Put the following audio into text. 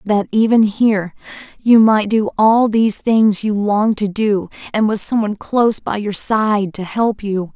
that even here, you might do all these things you long to do, and with someone close by your side to help you.